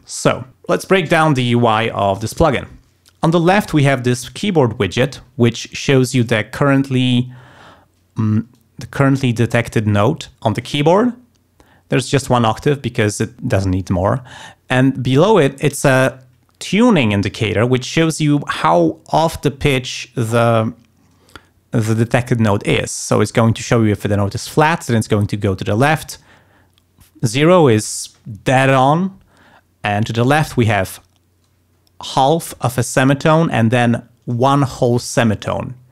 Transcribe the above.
So let's break down the UI of this plugin. On the left, we have this keyboard widget, which shows you the currently detected note on the keyboard. There's just 1 octave because it doesn't need more. And below it, it's a tuning indicator, which shows you how off the pitch the detected note is. So it's going to show you if the note is flat, then it's going to go to the left. 0 is dead on. And to the left, we have half of a semitone and then 1 whole semitone.